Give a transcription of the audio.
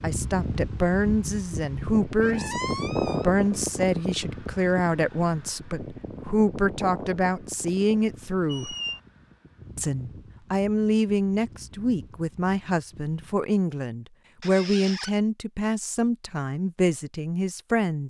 I stopped at Burns's and Hooper's. Burns said he should clear out at once, but Hooper talked about seeing it through. Listen, I am leaving next week with my husband for England, where we intend to pass some time visiting his friends.